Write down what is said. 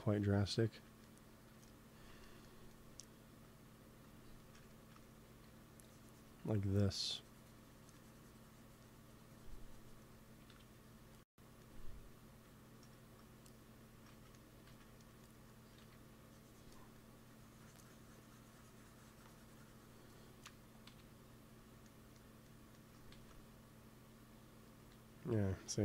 quite drastic. Like this. Yeah, see.